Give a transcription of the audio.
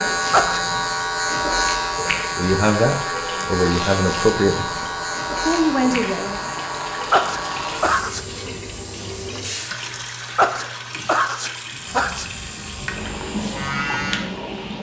Do you have that? Or will you have an appropriate... Before he went away,